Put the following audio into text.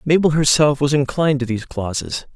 Mabel herself was inclined to these clauses.